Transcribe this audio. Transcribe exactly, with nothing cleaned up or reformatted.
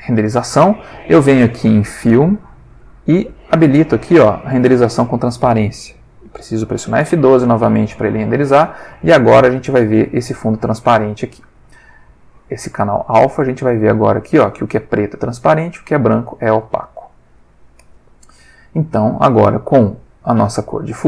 renderização, eu venho aqui em Film e habilito aqui, ó, a renderização com transparência. Preciso pressionar F doze novamente para ele renderizar, e agora a gente vai ver esse fundo transparente aqui. Esse canal alfa a gente vai ver agora aqui, ó, que o que é preto é transparente, o que é branco é opaco. Então, agora com a nossa cor de fundo,